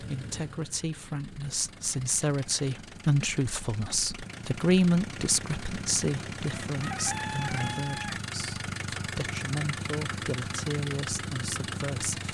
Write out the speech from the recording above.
integrity, frankness, sincerity and truthfulness. Agreement, discrepancy, difference and divergence. Detrimental, deleterious and subversive.